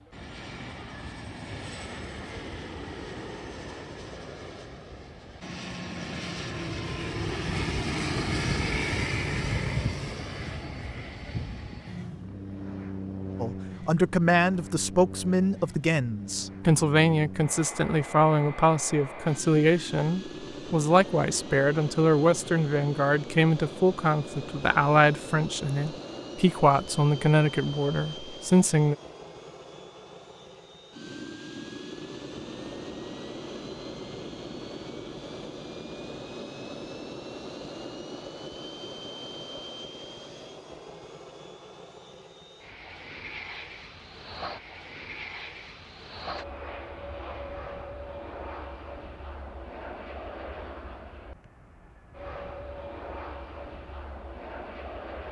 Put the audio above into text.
Under command of the spokesman of the Gens. Pennsylvania, consistently following a policy of conciliation, was likewise spared until her western vanguard came into full conflict with the allied French and Pequots on the Connecticut border, sensing